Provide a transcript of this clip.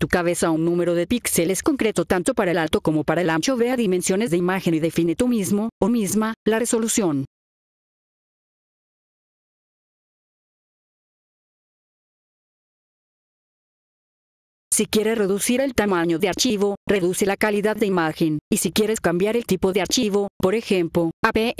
tu cabeza un número de píxeles concreto tanto para el alto como para el ancho. Ve a dimensiones de imagen y define tú mismo o misma la resolución. Si quieres reducir el tamaño de archivo, reduce la calidad de imagen, y si quieres cambiar el tipo de archivo, por ejemplo, APG